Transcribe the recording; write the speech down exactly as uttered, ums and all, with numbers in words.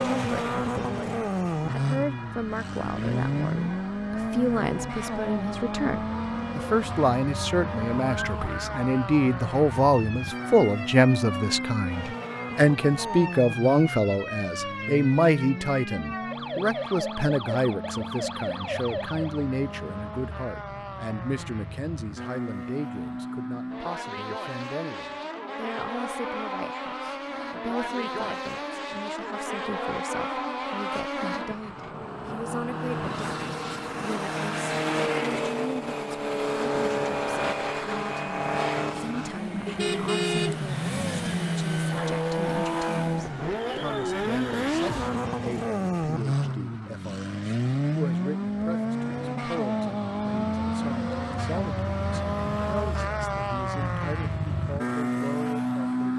I've heard from Mark Wilder that one. A few lines postponing his return. The first line is certainly a masterpiece, and indeed the whole volume is full of gems of this kind, and can speak of Longfellow as a mighty Titan. Reckless panegyrics of this kind show a kindly nature and a good heart, and Mister Mackenzie's Highland Daydreams could not possibly offend anyone. They are all asleep in the White House. About thirty-five minutes, and you shall have something for yourself when you get into bed. He was on a great vacation. He was sometime he began awesome subject to the entertainers. Thomas General Sutton, P H D, F R S, who has written a preface to his poems on plains and songs and solitudes, tells us that he is entitled to be called the Lord of the